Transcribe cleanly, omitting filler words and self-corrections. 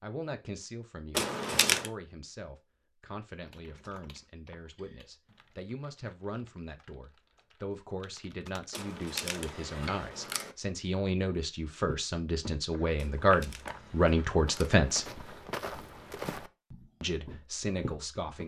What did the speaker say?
I will not conceal from you, as Grigori himself confidently affirms and bears witness, that you must have run from that door, though of course he did not see you do so with his own eyes, since he only noticed you first some distance away in the garden, running towards the fence. Cynical, scoffing